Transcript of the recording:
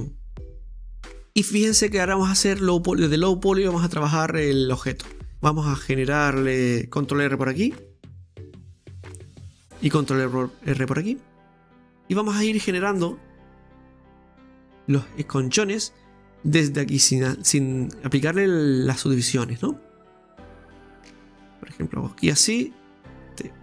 Y fíjense que ahora vamos a hacer low poly. Desde low poly vamos a trabajar el objeto. Vamos a generarle control R por aquí. Y control R por aquí. Y vamos a ir generando los esconchones desde aquí sin aplicarle las subdivisiones, ¿no? Por ejemplo, aquí así.